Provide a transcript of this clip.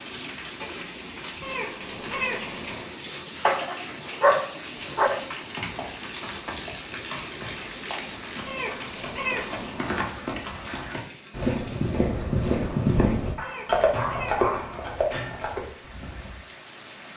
(no speech)